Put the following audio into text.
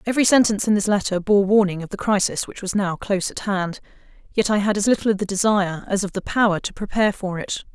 Every sentence in this letter bore warning of the crisis which was now close at hand, yet I had as little of the desire as of the power to prepare for it.